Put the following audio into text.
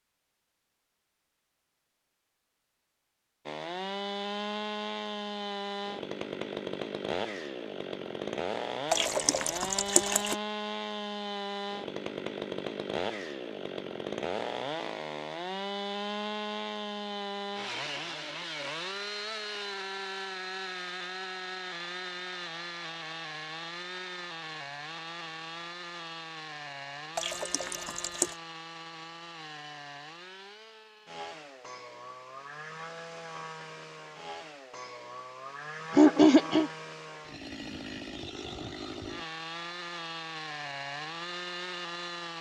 (no speech)